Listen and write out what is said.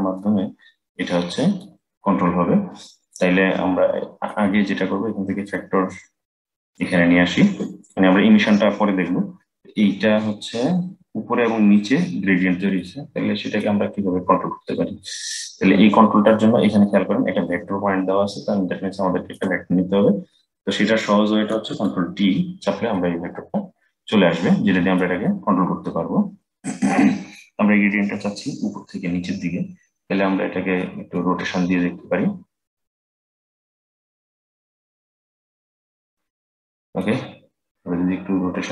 মাধ্যমে এটা হচ্ছে কন্ট্রোল হবে। তাইলে আমরা আগে যেটা করবো এখান থেকে ফ্যাক্টর এখানে নিয়ে আসি, মানে আমরা ইমিশনটা পরে দেখবো। এইটা হচ্ছে উপরে এবং নিচে গ্রেডিয়েন্ট তৈরি হয়েছে, তাহলে সেটাকে আমরা কিভাবে কন্ট্রোল করতে পারি। তাহলে এই কন্ট্রোলটার জন্য এখানে খেয়াল করেন একটা ভেক্টর পয়েন্ট দেওয়া আছে, তাহলে দ্যাট মিন্স আমাদেরকে একটা ভেক্টর নিতে হবে। তো সেটা সহজ ওয়েটা হচ্ছে কন্ট্রোল টি চাপলে আমরা এই ভেক্টরটা চলে আসবে, যেটা দিয়ে আমরা এটাকে কন্ট্রোল করতে পারবো। আমরা গ্রেডিয়েন্টটা চাচ্ছি উপর থেকে নিচের দিকে, তাহলে আমরা এটাকে একটু রোটেশন দিয়ে দেখতে পারি। ওকে, যদি একটু রোটেশন